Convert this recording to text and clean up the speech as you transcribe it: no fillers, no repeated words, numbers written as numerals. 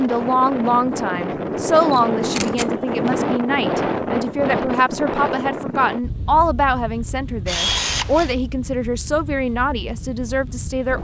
a long, long time, so long that she began to think it must be night, and to fear that perhaps her papa had forgotten all about having sent her there, or that he considered her so very naughty as to deserve to stay there